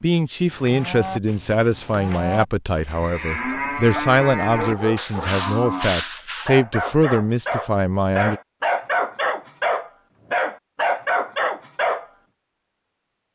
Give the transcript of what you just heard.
Being chiefly interested in satisfying my appetite, however, their silent observations had no effect, save to further mystify my